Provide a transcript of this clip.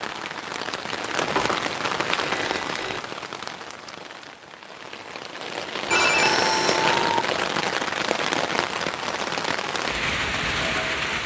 (no speech)